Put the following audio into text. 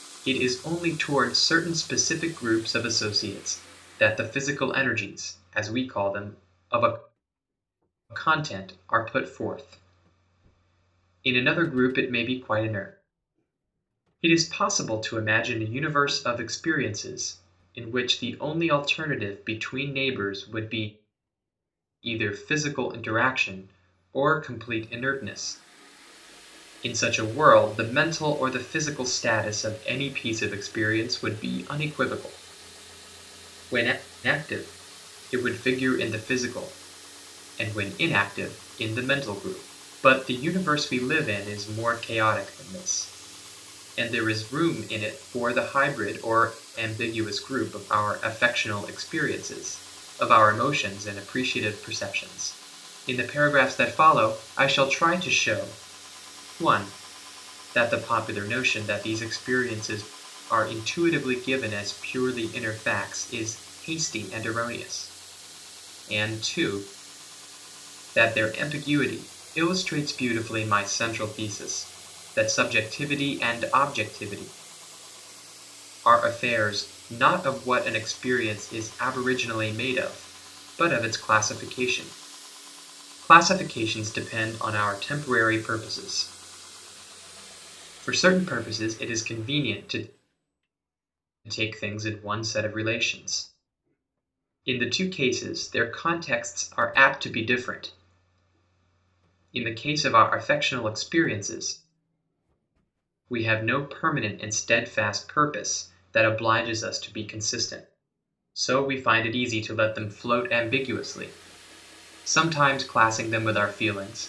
It is only towards certain specific groups of associates that the physical energies, as we call them, of a content are put forth. In another group it may be quite inert. It is possible to imagine a universe of experiences in which the only alternative between neighbors would be either physical interaction or complete inertness. In such a world, the mental or the physical status of any piece of experience would be unequivocal. When active, it would figure in the physical, and when inactive, in the mental group. But the universe we live in is more chaotic than this, and there is room in it for the hybrid or ambiguous group of our affectional experiences, of our emotions and appreciative perceptions. In the paragraphs that follow, I shall try to show 1. That the popular notion that these experiences are intuitively given as purely inner facts is hasty and erroneous, and 2. That their ambiguity illustrates beautifully my central thesis, that subjectivity and objectivity are affairs not of what an experience is aboriginally made of, but of its classification. Classifications depend on our temporary purposes. For certain purposes, it is convenient to take things in one set of relations. In the two cases, their contexts are apt to be different. In the case of our affectional experiences, we have no permanent and steadfast purpose that obliges us to be consistent, so we find it easy to let them float ambiguously, sometimes classing them with our feelings,